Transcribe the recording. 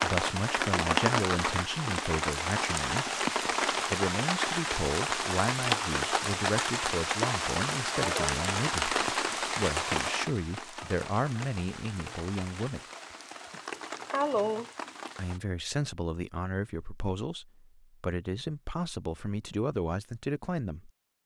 Thus much from general intention in favor of matrimony. It remains to be told why my views were directed towards Longbourn instead of my own neighbourhood, where I can assure you there are many amiable young women. Hello. I am very sensible of the honour of your proposals, but it is impossible for me to do otherwise than to decline them.